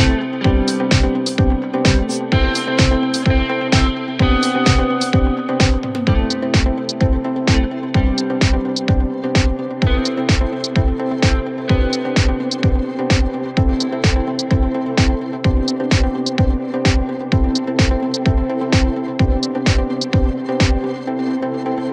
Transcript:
(no speech)